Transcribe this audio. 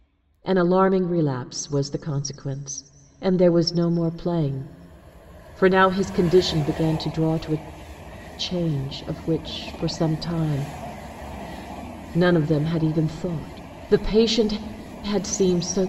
An alarming relapse was the consequence, and there was no more playing, for now his condition began to draw to a change of which, for some time, none of them had even thought. The patient had seemed so